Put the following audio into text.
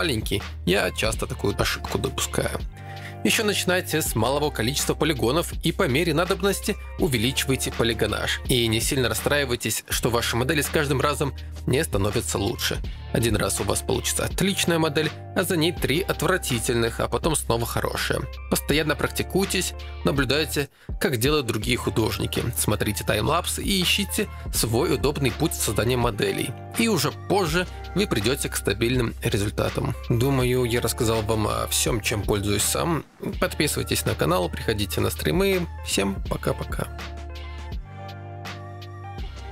маленький. Я часто такую ошибку допускаю. Еще начинайте с малого количества полигонов и по мере надобности увеличивайте полигонаж. И не сильно расстраивайтесь, что ваши модели с каждым разом не становятся лучше. Один раз у вас получится отличная модель, а за ней 3 отвратительных, а потом снова хорошая. Постоянно практикуйтесь, наблюдайте, как делают другие художники. Смотрите таймлапсы и ищите свой удобный путь создания моделей. И уже позже вы придете к стабильным результатам. Думаю, я рассказал вам о всем, чем пользуюсь сам. Подписывайтесь на канал, приходите на стримы. Всем пока-пока.